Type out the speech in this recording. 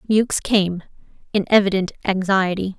Yuke's came, in evident anxiety.